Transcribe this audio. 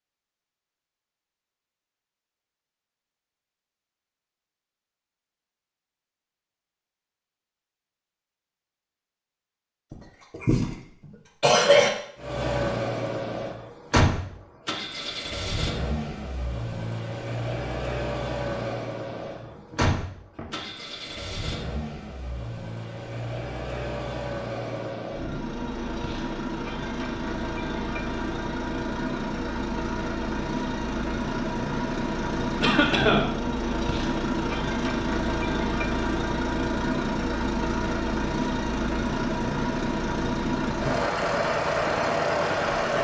(no speech)